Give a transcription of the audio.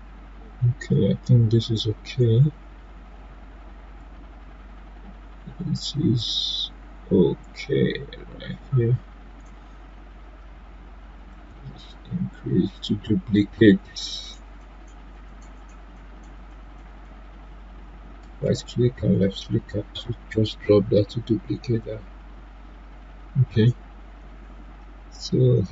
Okay, I think this is okay. This is okay right here. Just increase to duplicate. Right click and left click to just drop that to duplicate that. Okay, so